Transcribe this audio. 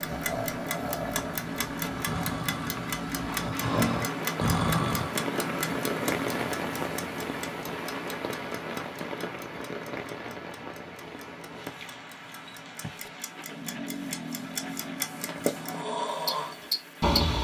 (no speech)